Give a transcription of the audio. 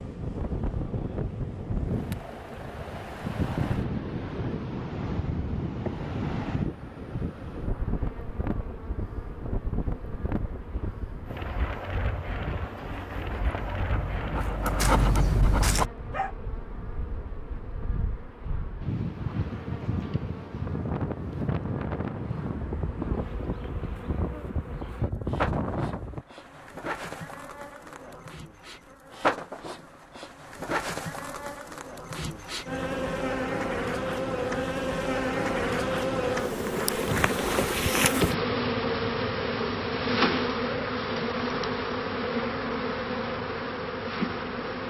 (no speech)